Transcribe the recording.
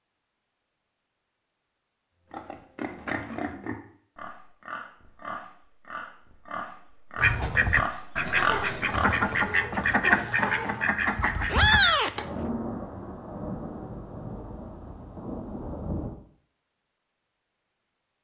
(no speech)